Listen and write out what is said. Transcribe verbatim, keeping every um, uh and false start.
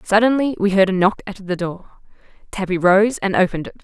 Suddenly, we heard a knock at the door. Tabby rose and opened it.